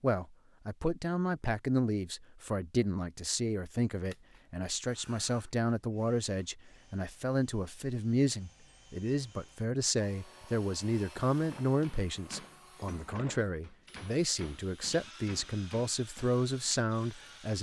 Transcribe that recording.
Well, I put down my pack in the leaves, for I didn't like to see or think of it, and I stretched myself down at the water's edge, and I fell into a fit of musing. It is but fair to say there was neither comment nor impatience. On the contrary, they seemed to accept these convulsive throes of sound as